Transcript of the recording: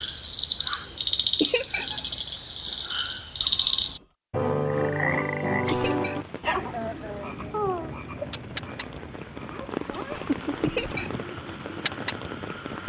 (no speech)